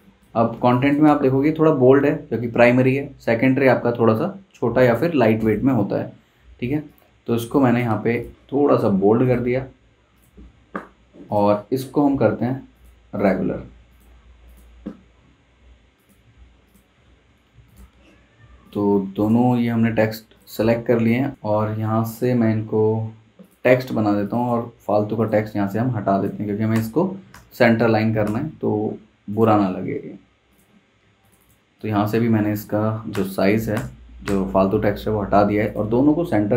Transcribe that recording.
अब कंटेंट में आप देखोगे थोड़ा बोल्ड है क्योंकि प्राइमरी है, सेकेंडरी आपका थोड़ा सा छोटा या फिर लाइट वेट में होता है, ठीक है। तो इसको मैंने यहाँ पे थोड़ा सा बोल्ड कर दिया और इसको हम करते हैं रेगुलर। तो दोनों ये हमने टेक्स्ट सेलेक्ट कर लिए हैं और यहाँ से मैं इनको टेक्स्ट बना देता हूँ और फालतू का टेक्स्ट यहाँ से हम हटा देते हैं क्योंकि हमें इसको सेंटर लाइन करना है तो बुरा ना लगे। तो यहाँ से भी मैंने इसका जो साइज़ है, जो फालतू टेक्स्ट है वो हटा दिया है और दोनों को सेंटर